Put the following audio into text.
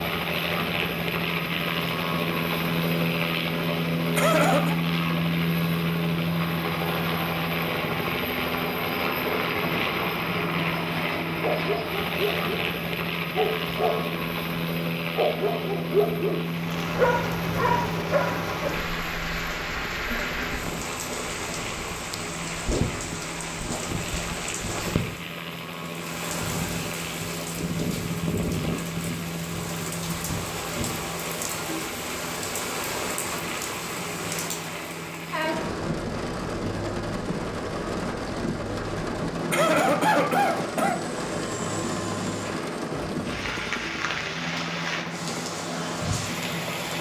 (no speech)